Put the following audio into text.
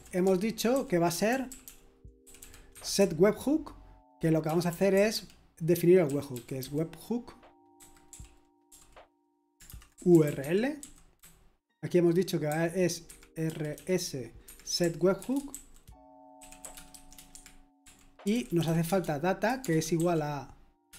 hemos dicho que va a ser set webhook, que lo que vamos a hacer es definir el webhook, que es webhook URL. Aquí hemos dicho que es rs set webhook y nos hace falta data, que es igual a